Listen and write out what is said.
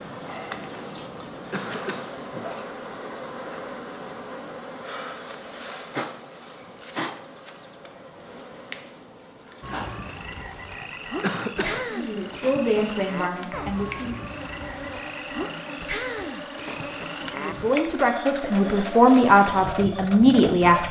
Pull the airplane running and we'll see. He's going to breakfast and we'll perform the autopsy immediately after.